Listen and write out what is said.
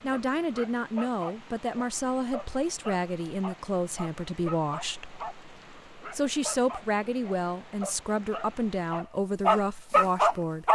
Now Dinah did not know but that Marcella had placed Raggedy in the clothes hamper to be washed. So she soaped Raggedy well and scrubbed her up and down over the rough washboard.